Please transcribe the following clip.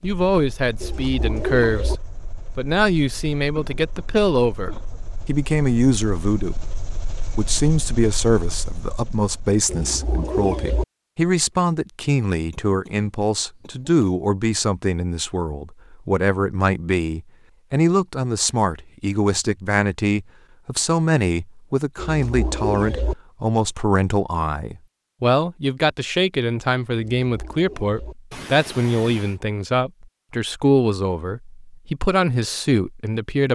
You've always had speed and curves, but now you seem able to get the pill over. He became a user of voodoo, which seems to be a service of the utmost baseness and cruelty. He responded keenly to her impulse to do or be something in this world, whatever it might be, and he looked on the smart, egoistic vanity of so many with a kindly, tolerant, almost parental eye. Well, you've got to shake it in time for the game with Clearport. That's when you'll even things up. After school was over, he put on his suit and appeared